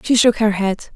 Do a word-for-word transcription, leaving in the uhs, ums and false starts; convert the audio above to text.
She shook her head.